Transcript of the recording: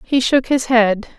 He shook his head.